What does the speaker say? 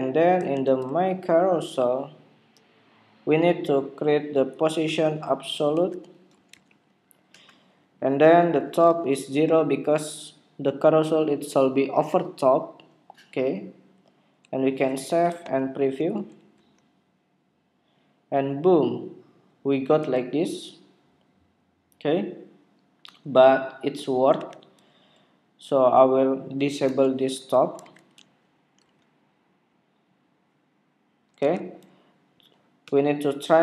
And then in the My Carousel, we need to create the position absolute. And then the top is 0 because the carousel it shall be over top. Okay. And we can save and preview. And boom, we got like this. Okay. But it's worth. So I will disable this top. Okay. We need to try